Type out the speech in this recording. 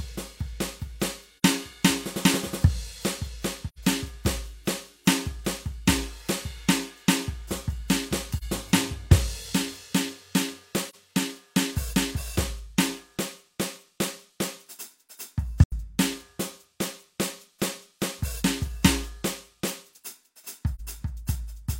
(no speech)